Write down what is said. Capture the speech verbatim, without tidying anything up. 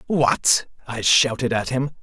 "What?" I shouted at him.